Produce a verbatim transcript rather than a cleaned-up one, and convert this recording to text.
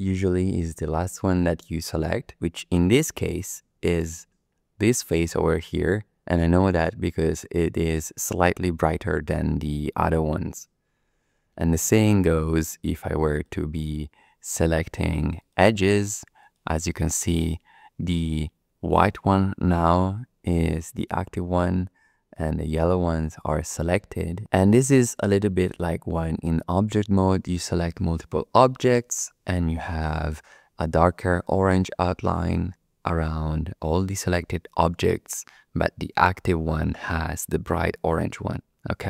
usually is the last one that you select, which in this case is this face over here. And I know that because it is slightly brighter than the other ones. And the saying goes, if I were to be selecting edges, as you can see, the white one now is the active one and the yellow ones are selected. And this is a little bit like when in object mode you select multiple objects and you have a darker orange outline around all the selected objects, but the active one has the bright orange one. Okay.